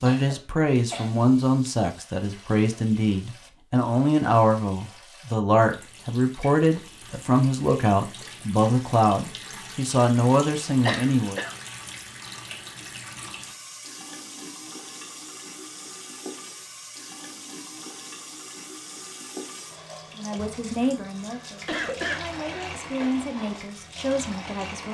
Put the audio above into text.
but it is praise from one's own sex that is praised indeed. And only an hour ago, the lark had reported that from his lookout above the cloud, he saw no other singer anywhere. I was his neighbor in Milford. My later experience at Naples shows me that I was